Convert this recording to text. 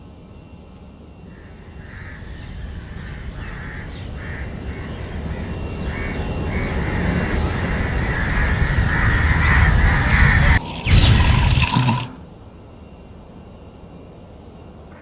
(no speech)